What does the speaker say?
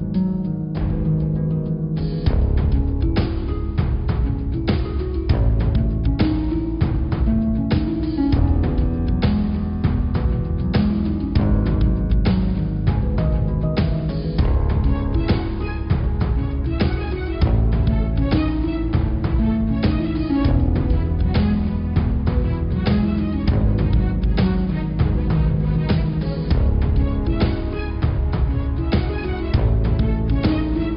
(no speech)